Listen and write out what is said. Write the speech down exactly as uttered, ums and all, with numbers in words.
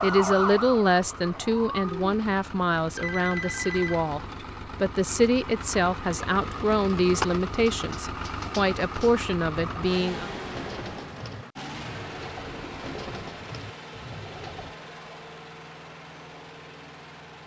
It is a little less than two and one half miles around the city wall, but the city itself has outgrown these limitations, quite a portion of it being